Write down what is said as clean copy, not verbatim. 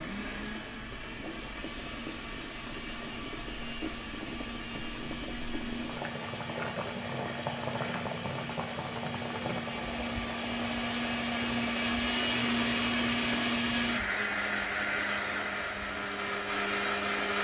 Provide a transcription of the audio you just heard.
(no speech)